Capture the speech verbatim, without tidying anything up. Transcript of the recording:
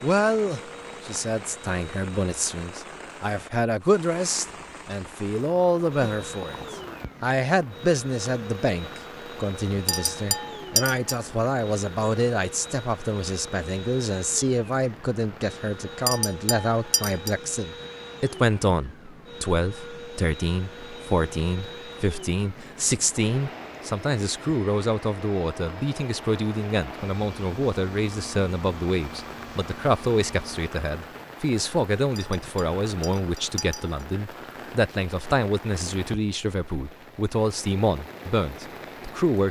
Well, she said, tying her bonnet strings, I've had a good rest and feel all the better for it. I had business at the bank, continued the visitor, and I thought while I was about it I'd step up to Missus Pettingill's and see if I couldn't get her to come and let out my black silk. It went on. Twelve, thirteen, fourteen, fifteen, sixteen. Sometimes the screw rose out of the water, beating his protruding end when a mountain of water raised the stern above the waves, but the craft always kept straight ahead. Phileas Fogg had only twenty-four hours more in which to get to London. That length of time was necessary to reach Liverpool, with all steam on, burnt. The crew were